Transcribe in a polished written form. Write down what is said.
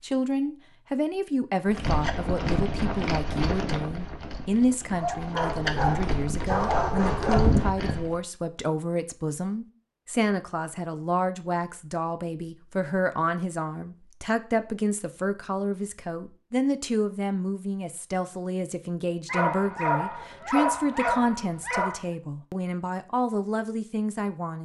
Children, have any of you ever thought of what little people like you were doing in this country more than 100 years ago, when the cruel tide of war swept over its bosom? Santa Claus had a large wax doll baby for her on his arm, tucked up against the fur collar of his coat. Then the two of them, moving as stealthily as if engaged in a burglary, transferred the contents to the table, and by all the lovely things I wanted.